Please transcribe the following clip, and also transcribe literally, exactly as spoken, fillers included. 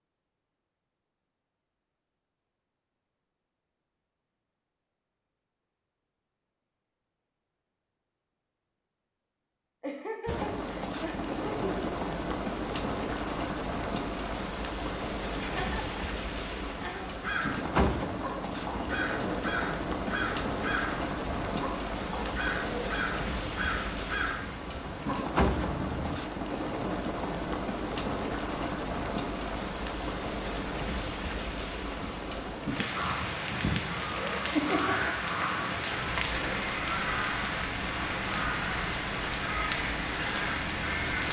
(no speech)